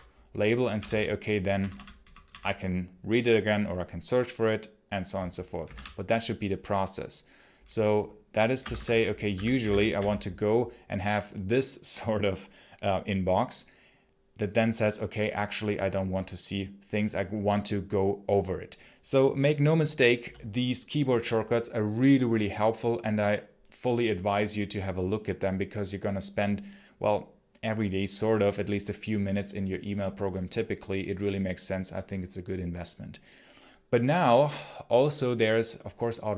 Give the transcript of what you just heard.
label and say, okay, then I can read it again, or I can search for it, and so on and so forth. But that should be the process. So that is to say, okay, usually I want to go and have this sort of inbox that then says, okay, actually, I don't want to see things. I want to go over it. So make no mistake, these keyboard shortcuts are really, really helpful. And I fully advise you to have a look at them, because you're going to spend, well, every day sort of at least a few minutes in your email program. Typically, it really makes sense. I think it's a good investment. But now also there's, of course,